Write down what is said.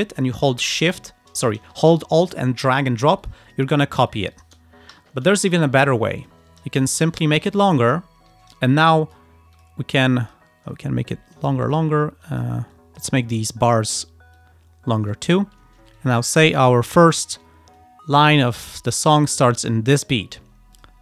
and you hold Alt and drag and drop, you're gonna copy it. But there's even a better way. You can simply make it longer, and now we can make it longer. Let's make these bars longer too. And now say our first line of the song starts in this beat.